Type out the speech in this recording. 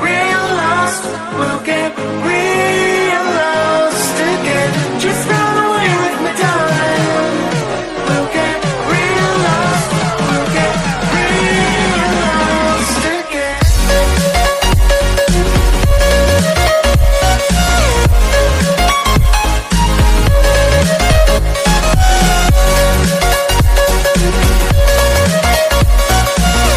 real lost. We'll get real lost again. Just run away with me, darling. We'll get real lost. We'll get real lost again.